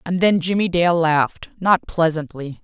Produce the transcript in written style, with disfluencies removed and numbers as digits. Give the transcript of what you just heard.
And then Jimmie Dale laughed, not pleasantly.